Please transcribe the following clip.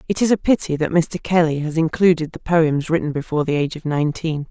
It is a pity that Mr. Kelly has included the poems written before the age of 19.